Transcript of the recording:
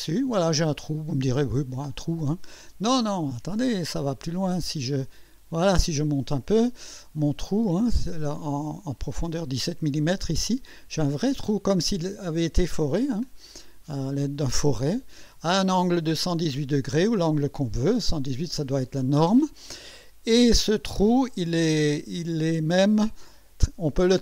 Si, voilà, j'ai un trou. Vous me direz, oui, bon, un trou. Hein. Non, non, attendez, ça va plus loin. Si je, voilà, si je monte un peu, mon trou, hein, là, en profondeur 17 mm ici, j'ai un vrai trou, comme s'il avait été foré, hein, à l'aide d'un forêt, à un angle de 118 degrés, ou l'angle qu'on veut. 118, ça doit être la norme. Et ce trou, il est même, on peut le